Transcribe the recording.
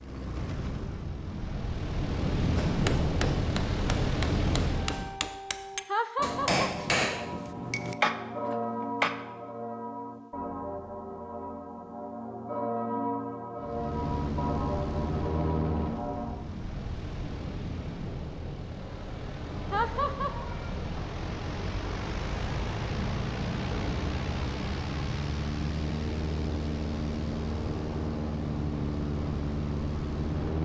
(no speech)